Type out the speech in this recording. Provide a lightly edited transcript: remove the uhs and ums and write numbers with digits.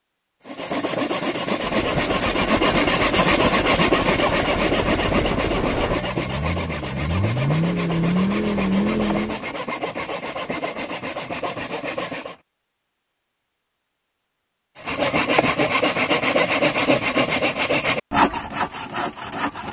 (no speech)